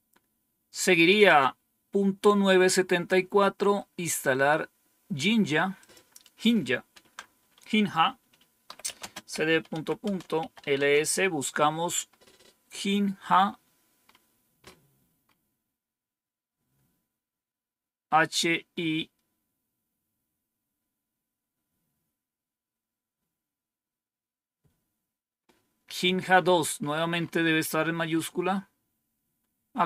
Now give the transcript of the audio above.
Seguiría .974, instalar Jinja, cd ls, buscamos Jinja Jinja 2, nuevamente debe estar en mayúscula.